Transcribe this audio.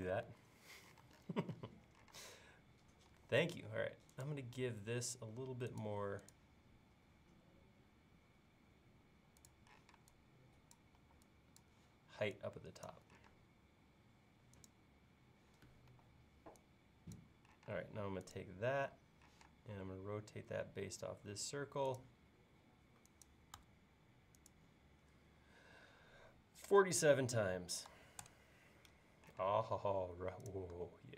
Do that. Thank you. All right, I'm gonna give this a little bit more. Height up at the top. All right, now I'm gonna take that and I'm gonna rotate that based off this circle. 47 times. Oh, whoa, yeah.